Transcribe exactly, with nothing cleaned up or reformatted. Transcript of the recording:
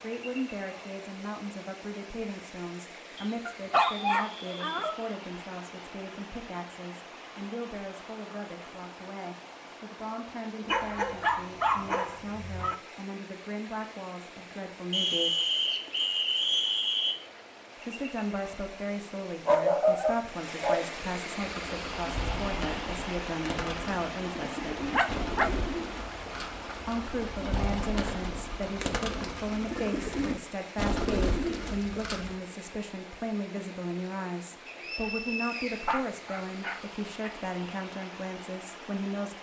great wooden barricades and mountains of uprooted paving stones, amidst which sturdy navigators disported themselves with spades and pickaxes, and wheelbarrows full of rubbish blocked the way. The Balm turned into Farrington Street, near Snow Hill, and under the grim black walls of dreadful Newgate. Mister Dunbar spoke very slowly here, and stopped once or twice to pass his handkerchief across his forehead, as he had done at the hotel at Winchester. On proof of a man's innocence, that he should look you full in the face with a steadfast gaze, when you look at him with suspicion plainly visible in your eyes. But would he not be the poorest villain if he shirked that encounter of glances, when he knows